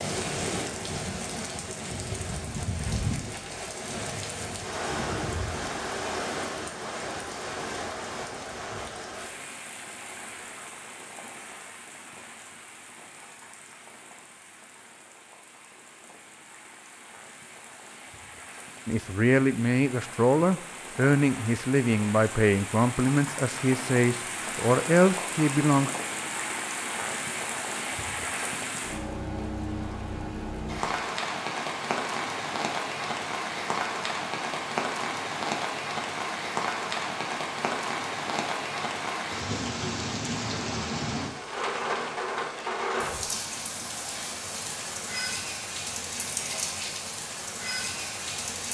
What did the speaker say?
It really made the stroller, earning his living by paying compliments as he says, or else he belongs.